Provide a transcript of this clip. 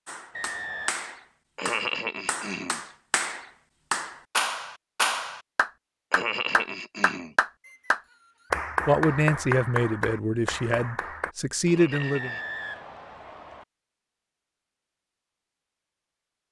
What would Nancy have made of Edward if she had succeeded in living?